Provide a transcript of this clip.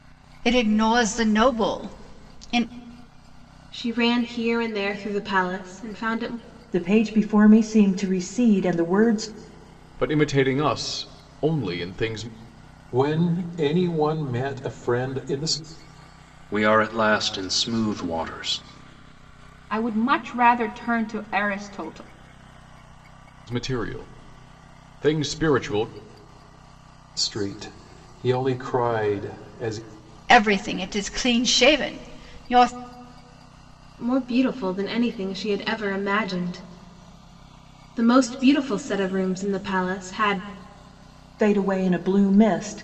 It ignores the noble. She ran here and there through the palace and found it. The page before me seemed to recede, and the words, but imitating us only in things. When anyone met a friend in the... We are at last in smooth waters. I would much rather turn to Aristotle. Material. Things spiritual. Street. He only cried as... Everything, it is clean-shaven. Your... More beautiful than anything she had ever imagined. The most beautiful set of rooms in the palace had... fade away in a blue mist.